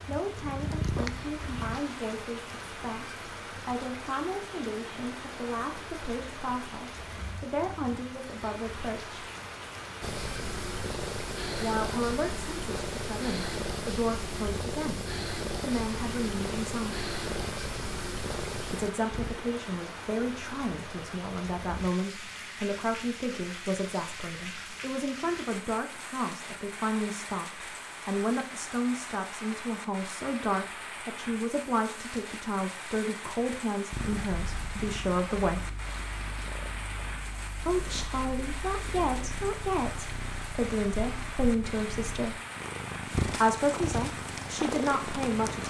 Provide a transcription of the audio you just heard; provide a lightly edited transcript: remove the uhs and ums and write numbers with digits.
No intelligent person combines voices expressed as a common solution of the last proposed process to thereupon do with above reproach. While her alert senses took that in, the door closed again. The man had remained inside. Its exemplification was very trying to Miss Moreland at that moment, and the crouching figure was exasperating. It was in front of a dark house that they finally stopped, and went up the stone steps into a hall so dark that she was obliged to take the child's dirty, cold hands in hers to be sure of the way. "Oh, Charlie, not yet, said Linda, clinging to her sister. As for Cosette, she did not pay much attention